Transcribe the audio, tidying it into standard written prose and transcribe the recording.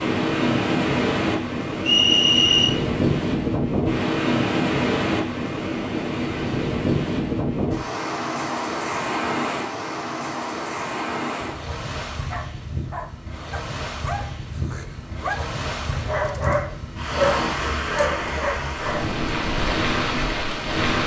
(no speech)